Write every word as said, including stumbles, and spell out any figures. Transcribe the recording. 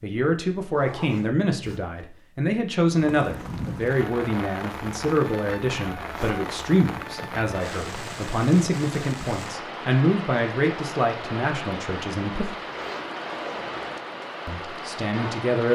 A year or two before I came, their minister died, and they had chosen another, a very worthy man of considerable erudition, but of extreme views, as I heard, upon insignificant points, and moved by a great dislike to national churches and episcopal, standing together